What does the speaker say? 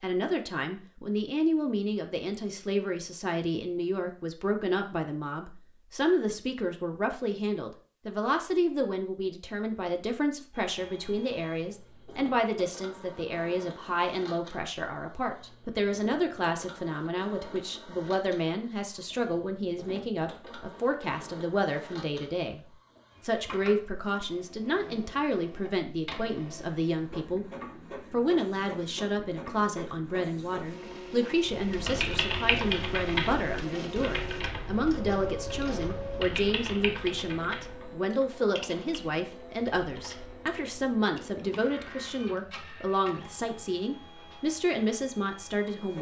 At another time, when the annual meeting of the Anti-Slavery Society in New York was broken up by the mob, some of the speakers were roughly handled. The velocity of the wind will be determined by the difference of pressure between the areas and by the distance that the areas of high and low pressure are apart. But there is another class of phenomena with which the weatherman has to struggle when he is making up a forecast of the weather from day to day. Such grave precautions did not entirely prevent the acquaintance of the young people, for when a lad was shut up in a closet on bread and water, Lucretia and her sister supplied him with bread and butter under the door. Among the delegates chosen were James and Lucretia Mott, Wendell Phillips and his wife, and others. After some months of devoted Christian work, along with sightseeing, Mr. and Mrs. Mott started homeward.